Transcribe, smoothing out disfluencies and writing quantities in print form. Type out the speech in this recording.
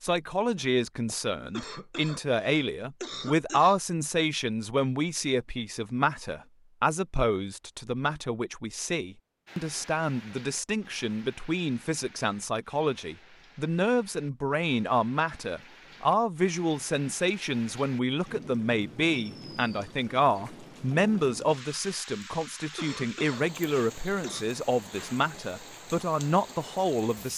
Psychology is concerned, inter alia, with our sensations when we see a piece of matter, as opposed to the matter which we see. Understand the distinction between physics and psychology. The nerves and brain are matter. Our visual sensations when we look at them may be, and I think are, members of the system constituting irregular appearances of this matter, but are not the whole of the